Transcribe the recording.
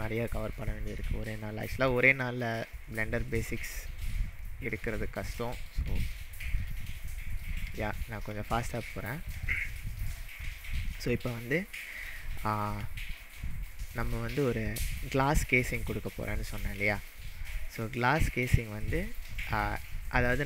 நிறைய கவர் பண்ண வேண்டியிருக்கு ஒரே நாள். ஆக்சுவலாக ஒரே நாளில் பிளெண்டர் பேசிக்ஸ் எடுக்கிறது கஷ்டம். ஸோ நான் கொஞ்சம் ஃபாஸ்ட்டாக போகிறேன். ஸோ இப்போ வந்து நம்ம வந்து ஒரு கிளாஸ் கேசிங் கொடுக்க போகிறேன்னு சொன்னேன் இல்லையா. ஸோ கிளாஸ் கேசிங் வந்து அதாவது